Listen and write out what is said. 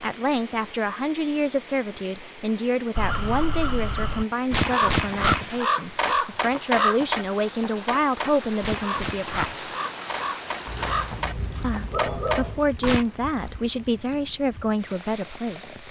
at length, after 100 years of servitude, endured without one vigorous or combined struggle for emancipation, the French Revolution awakened a wild hope in the bosoms of the oppressed. Before doing that, we should be very sure of going to a better place.